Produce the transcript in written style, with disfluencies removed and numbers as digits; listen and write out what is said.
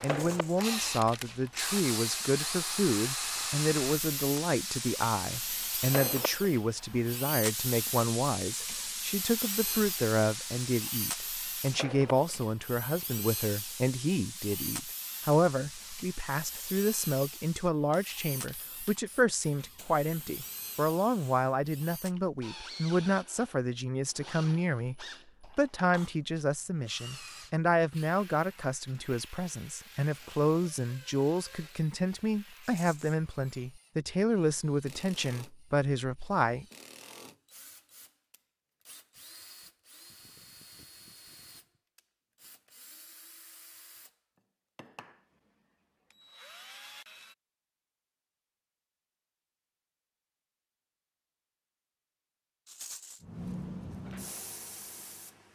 And when the woman saw that the tree was good for food, and that it was a delight to the eye, and that the tree was to be desired to make one wise, she took of the fruit thereof, and did eat. And she gave also unto her husband with her, and he did eat. However, we passed through the smoke into a large chamber, which at first seemed quite empty. For a long while I did nothing but weep, and would not suffer the genius to come near me. But time teaches us submission, and I have now got accustomed to his presence, and if clothes and jewels could content me, I have them in plenty. The tailor listened with attention, but his reply